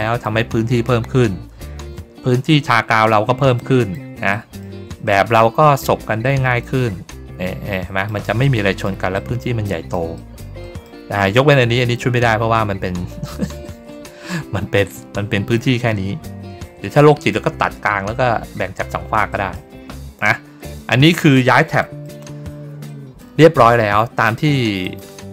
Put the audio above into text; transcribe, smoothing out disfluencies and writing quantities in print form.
แล้วทำให้พื้นที่เพิ่มขึ้นพื้นที่ทากาวเราก็เพิ่มขึ้นนะแบบเราก็สบกันได้ง่ายขึ้นเห็นไหมมันจะไม่มีอะไรชนกันและพื้นที่มันใหญ่โตยกเว้นอันนี้ช่วยไม่ได้เพราะว่ามันเป็น มันเป็นพื้นที่แค่นี้หรือถ้าโรคจิตเราก็ตัดกลางแล้วก็แบ่งจับ2 ฝากก็ได้นะอันนี้คือย้ายแท็บเรียบร้อยแล้วตามที่